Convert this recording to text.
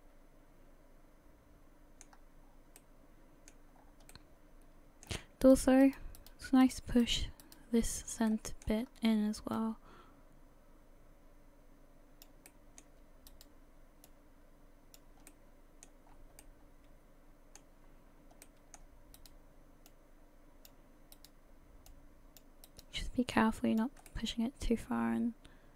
Also, it's nice to push this centre bit in as well. Just be careful you're not pushing it too far and